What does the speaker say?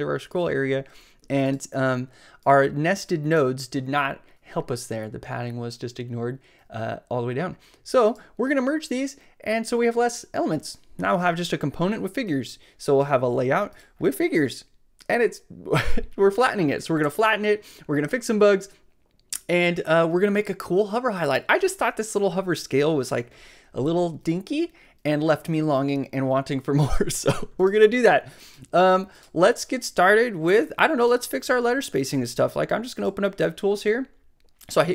our scroll area, and our nested nodes did not help us there. The padding was just ignored all the way down. So we're going to merge these, and so we have less elements. Now we'll have just a component with figures. So we'll have a layout with figures, and we're flattening it. So we're going to flatten it. We're going to fix some bugs, and we're going to make a cool hover highlight. I just thought this little hover scale was like a little dinky and left me longing and wanting for more. So we're going to do that. Let's get started with, I don't know, let's fix our letter spacing and stuff. Like, I'm just going to open up DevTools here. So I hit